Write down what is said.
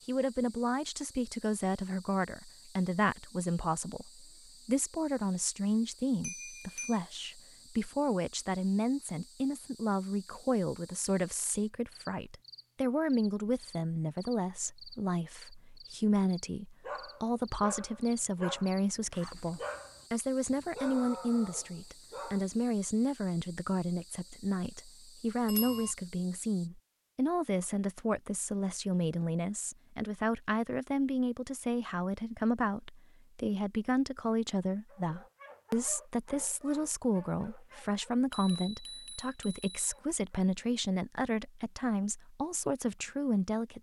he would have been obliged to speak to Cosette of her garter, and that was impossible. This bordered on a strange theme, the flesh, before which that immense and innocent love recoiled with a sort of sacred fright. There were mingled with them, nevertheless, life, humanity, all the positiveness of which Marius was capable. As there was never anyone in the street, and as Marius never entered the garden except at night, he ran no risk of being seen. In all this, and athwart this celestial maidenliness, and without either of them being able to say how it had come about, they had begun to call each other thou. That this little schoolgirl, fresh from the convent, talked with exquisite penetration and uttered, at times, all sorts of true and delicate